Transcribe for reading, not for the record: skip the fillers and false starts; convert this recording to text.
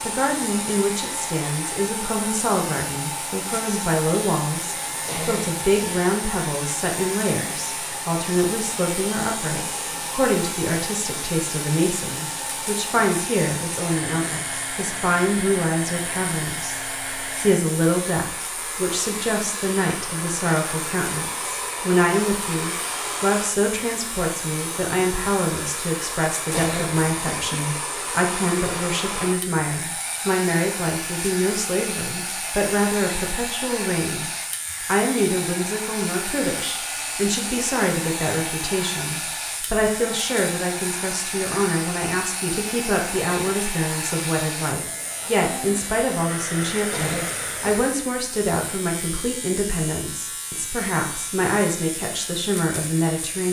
The garden in which it stands is a Provençal garden, enclosed by low walls, built of big round pebbles set in layers, alternately sloping or upright, according to the artistic taste of the mason, which finds here its only outlet. His fine blue eyes are cavernous. He has a little death, which suggests the night of the sorrowful countenance. When I am with you, love so transports me that I am powerless to express the depth of my affection. I can but worship and admire. My married life will be no slavery, but rather a perpetual reign. I am neither whimsical nor prudish, and should be sorry to get that reputation, but I feel sure that I can trust to your honor when I ask you to keep up the outward appearance of wedded life. Yet, in spite of all this enchantment, I once more stood out for my complete independence. Perhaps my eyes may catch the shimmer of the Mediterranean.